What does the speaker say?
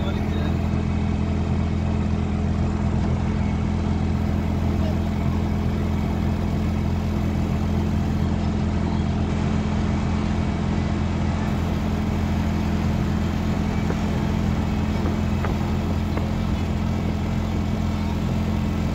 (no speech)